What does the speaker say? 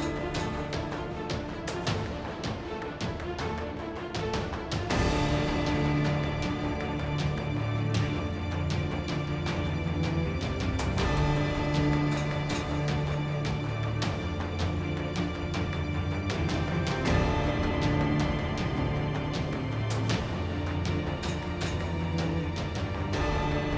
(no speech)